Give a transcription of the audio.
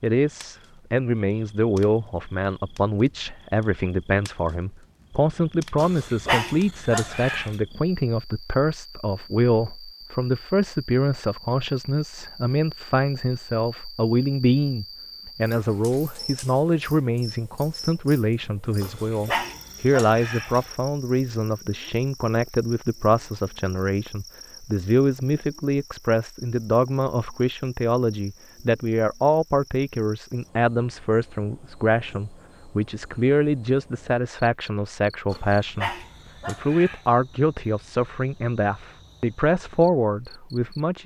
It is and remains the will of man upon which everything depends for him. Constantly promises complete satisfaction, the quenching of the thirst of will. From the first appearance of consciousness, a man finds himself a willing being, and as a rule, his knowledge remains in constant relation to his will. Here lies the profound reason of the shame connected with the process of generation. This view is mythically expressed in the dogma of Christian theology that we are all partakers in Adam's first transgression, which is clearly just the satisfaction of sexual passion, and through it are guilty of suffering and death. They press forward with much